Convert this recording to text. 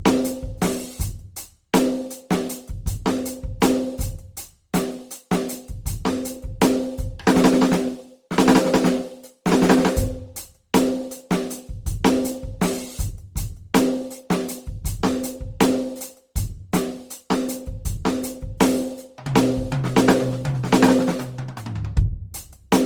(no speech)